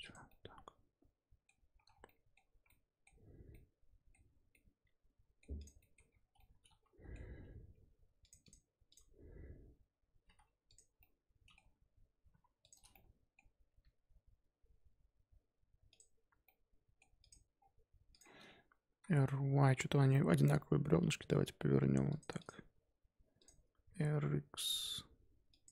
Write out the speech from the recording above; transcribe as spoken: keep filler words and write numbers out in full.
Чё? Так. эр уай, что-то они одинаковые бревнышки. Давайте повернем вот так. эр икс